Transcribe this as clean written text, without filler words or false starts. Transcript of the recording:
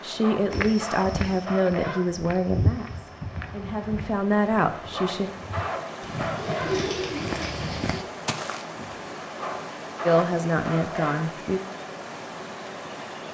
She at least ought to have known that he was wearing a mask. And having found that out, she should Bill has not yet gone.